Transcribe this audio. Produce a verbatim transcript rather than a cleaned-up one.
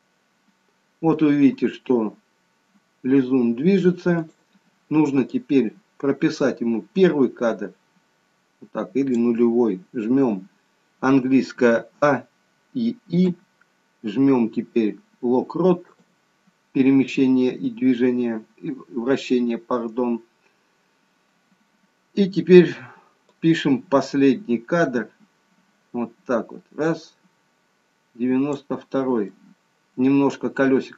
Вот вы видите, что лизун движется. Нужно теперь прописать ему первый кадр. Вот так, или нулевой. Жмем английское А и И. Жмем теперь локрот. Перемещение и движение, и вращение, пардон. И теперь пишем последний кадр. Вот так вот. Раз. девяносто второй. Немножко колесико